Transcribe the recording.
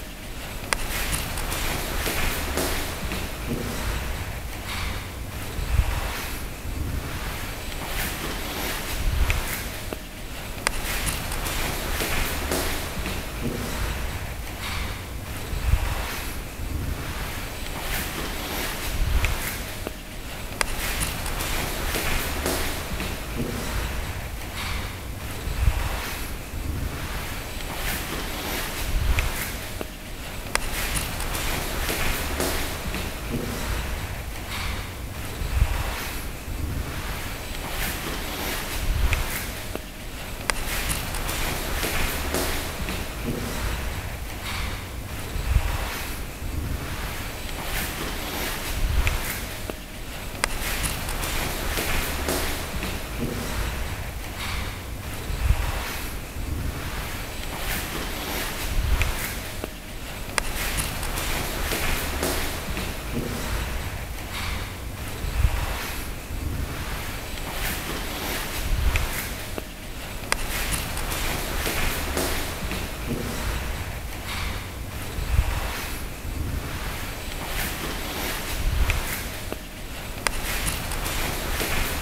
(no speech)